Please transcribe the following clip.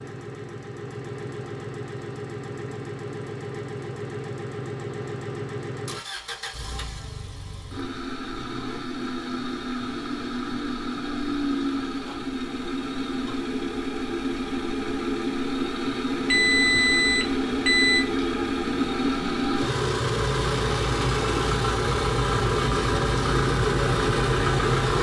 (no speech)